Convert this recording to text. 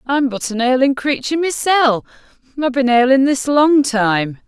I'm but an ailing creature mysel'. I've been ailing this long time.